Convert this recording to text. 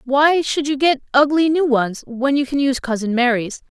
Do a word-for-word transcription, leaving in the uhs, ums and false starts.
Why should you get ugly new ones when you can use Cousin Mary's?